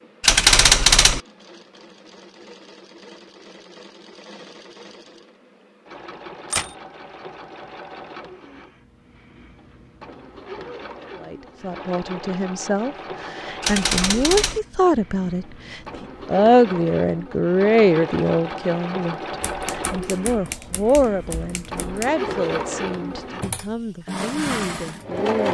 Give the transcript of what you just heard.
Thought Walter to himself, and the more he thought about it, the uglier and grayer the old kiln looked, and the more horrible and dreadful it seemed to become the food of